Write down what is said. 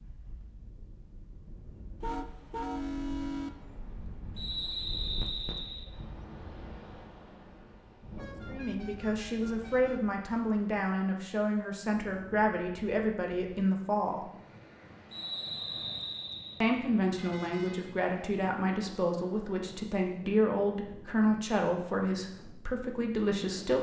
Screaming because she was afraid of my tumbling down and of showing her center of gravity to everybody in the fall. Same conventional language of gratitude at my disposal with which to thank dear old Colonel Chettle for his perfectly delicious stilt